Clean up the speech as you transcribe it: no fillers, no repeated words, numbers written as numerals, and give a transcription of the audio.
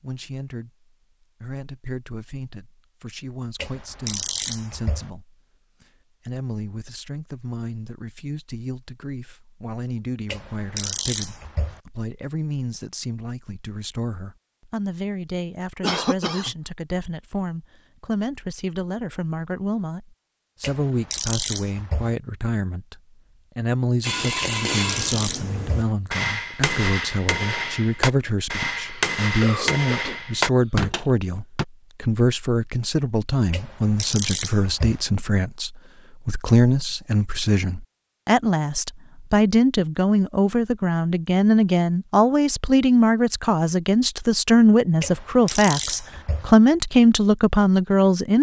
When she entered, her aunt appeared to have fainted, for she was quite still and insensible; and Emily, with a strength of mind that refused to yield to grief while any duty required her activity, applied every means that seemed likely to restore her. On the very day after this resolution took a definite form, Clement received a letter from Margaret Wilmot. Several weeks passed away in quiet retirement, and Emily's affliction began to soften into melancholy. Afterwards, however, she recovered her speech, and being somewhat restored by a cordial, conversed for a considerable time on the subject of her estates in France, with clearness and precision. At last, by dint of going over the ground again and again, always pleading Margaret's cause against the stern witness of cruel facts, Clement came to look upon the girl's